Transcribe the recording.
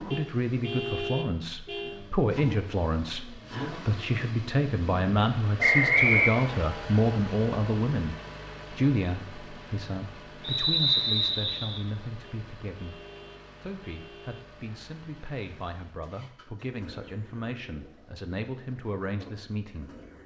Could it really be good for Florence? Poor injured Florence. But she should be taken by a man who had ceased to regard her more than all other women. Julia, he said, between us at least there shall be nothing to be forgiven. Sophie had been simply paid by her brother for giving such information as enabled him to arrange this meeting.